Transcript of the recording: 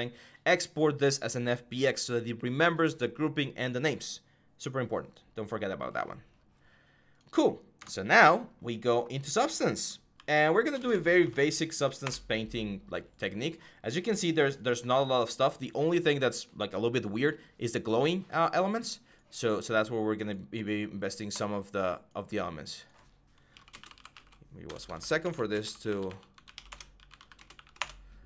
export this as an FBX so that it remembers the grouping and the names. Super important. Don't forget about that one. Cool. So now we go into Substance. And we're going to do a very basic Substance painting technique. As you can see, there's not a lot of stuff. The only thing that's a little bit weird is the glowing elements. So that's where we're going to be investing some of the elements. Give me just 1 second for this to